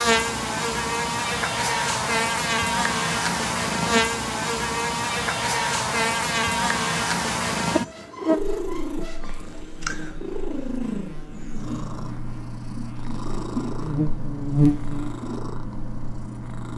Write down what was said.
(no speech)